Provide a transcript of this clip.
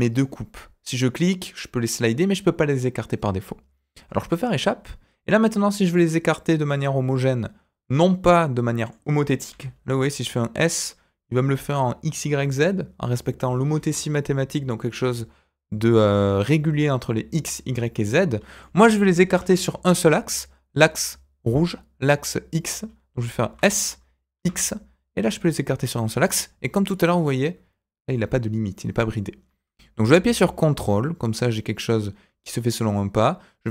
mes 2 coupes. Si je clique, je peux les slider, mais je ne peux pas les écarter par défaut. Alors je peux faire échappe. Et là maintenant, si je veux les écarter de manière homogène, non pas de manière homothétique, là vous voyez, si je fais un S, il va me le faire en X, Y, Z, en respectant l'homothétie mathématique, donc quelque chose de régulier entre les X, Y et Z. Moi, je vais les écarter sur un seul axe, l'axe rouge, l'axe X. Donc je vais faire S, X, et là je peux les écarter sur un seul axe. Et comme tout à l'heure, vous voyez, là il n'a pas de limite, il n'est pas bridé. Donc je vais appuyer sur CTRL, comme ça j'ai quelque chose qui se fait selon un pas.